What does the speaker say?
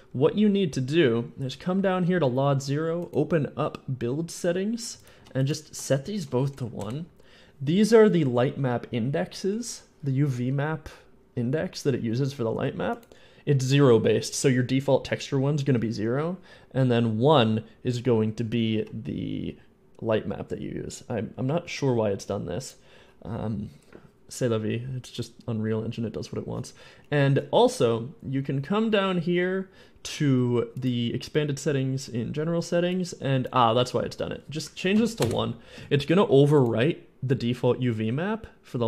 What you need to do is come down here to LOD 0, open up build settings, and just set these both to 1. These are the light map indexes, the UV map index that it uses for the light map. It's 0 based, so your default texture one's going to be 0, and then 1 is going to be the light map that you use. I'm not sure why it's done this. C'est la vie, it's just Unreal Engine, it does what it wants. And also, you can come down here to the expanded settings in general settings, and that's why it's done it. Just change this to 1. It's going to overwrite the default UV map for the